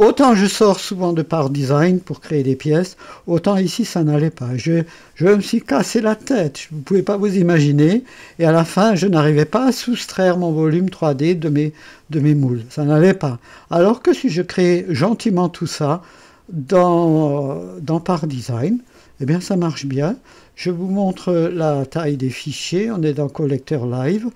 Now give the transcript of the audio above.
autant je sors souvent de Par Design pour créer des pièces, autant ici ça n'allait pas. Je me suis cassé la tête, vous ne pouvez pas vous imaginer, et à la fin je n'arrivais pas à soustraire mon volume 3D de mes moules, ça n'allait pas. Alors que si je crée gentiment tout ça dans Par Design, eh bien ça marche bien. Je vous montre la taille des fichiers, on est dans Collector Live.